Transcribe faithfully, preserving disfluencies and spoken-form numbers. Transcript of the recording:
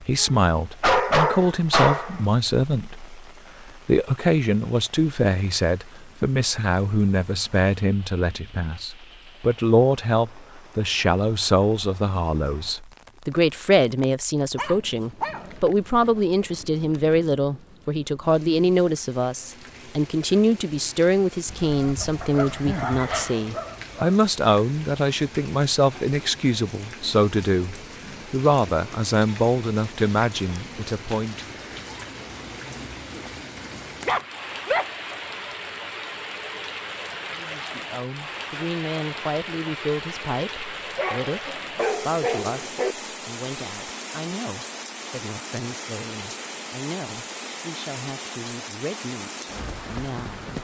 He smiled, and called himself my servant. The occasion was too fair, he said, for Miss Howe, who never spared him to let it pass. But Lord help the shallow souls of the Harlows. The great Fred may have seen us approaching, but we probably interested him very little, for he took hardly any notice of us, and continued to be stirring with his cane something which we could not see. I must own that I should think myself inexcusable so to do, the rather as I am bold enough to imagine it a point. The Green Man quietly refilled his pipe, lit it, bowed to us, and went out. I know, said my friend slowly, I know we shall have to eat red meat now.